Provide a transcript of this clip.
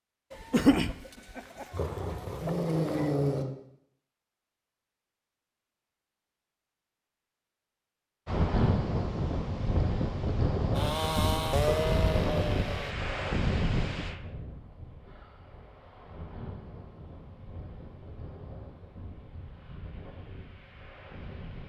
(no speech)